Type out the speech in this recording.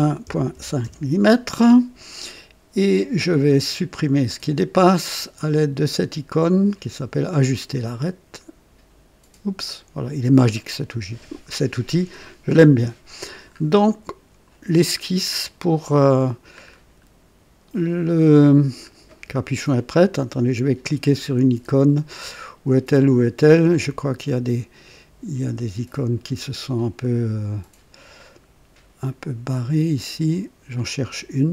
1,5 mm. Et je vais supprimer ce qui dépasse à l'aide de cette icône qui s'appelle ajuster l'arête. Oups, voilà, il est magique cet outil, je l'aime bien. Donc l'esquisse pour le capuchon est prête. Attendez, je vais cliquer sur une icône. Où est-elle? Où est-elle? Je crois qu'il y a des icônes qui se sont un peu barrées ici. J'en cherche une.